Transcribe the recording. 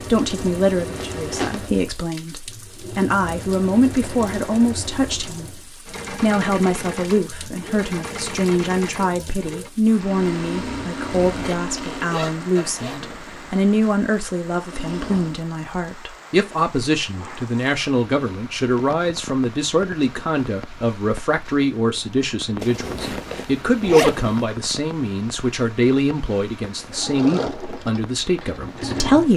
"Don't take me literally, Teresa," he explained, and I, who a moment before had almost touched him, now held myself aloof and heard him with a strange, untried pity, new-born in me, like cold, gaspy Allen loosened, and a new, unearthly love of him bloomed in my heart. If opposition to the national government should arise from the disorderly conduct of refractory or seditious individuals, it could be overcome by the same means which are daily employed against the same evil under the state governments. "Tell you,"